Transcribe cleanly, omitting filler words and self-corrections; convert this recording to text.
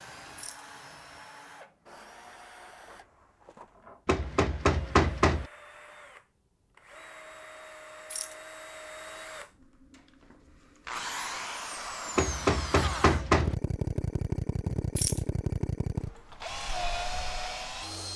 (no speech)